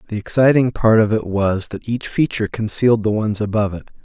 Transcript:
The exciting part of it was that each feature concealed the ones above it.